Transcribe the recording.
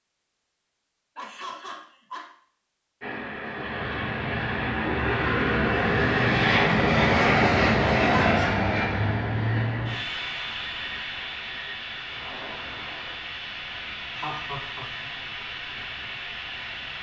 (no speech)